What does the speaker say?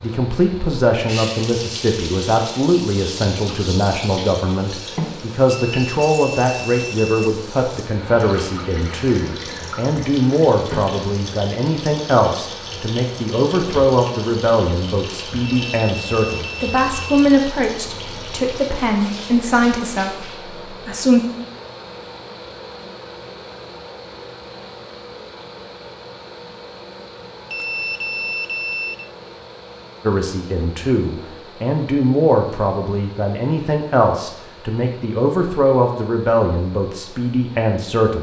The complete possession of the Mississippi was absolutely essential to the national government because the control of that great river would cut the Confederacy in two, and do more, probably, than anything else to make the overthrow of the rebellion both speedy and certain. The Basque woman approached, took the pen, and signed herself, Asunta. In two, and do more, probably, than anything else to make the overthrow of the rebellion both speedy and certain.